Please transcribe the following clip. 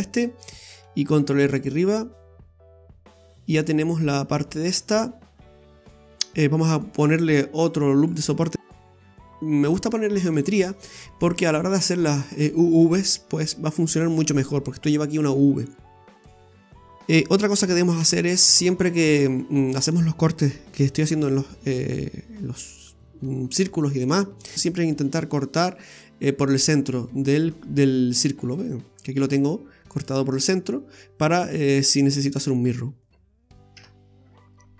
y control R aquí arriba. Y ya tenemos la parte de esta. Vamos a ponerle otro loop de soporte. Me gusta ponerle geometría porque a la hora de hacer las UVs pues va a funcionar mucho mejor, porque esto lleva aquí una V. Otra cosa que debemos hacer es, siempre que hacemos los cortes que estoy haciendo en los círculos y demás, siempre intentar cortar por el centro del círculo. ¿Ven? Que aquí lo tengo cortado por el centro para si necesito hacer un mirror.